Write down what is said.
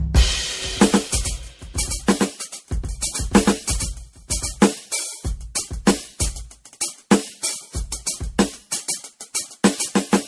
(no speech)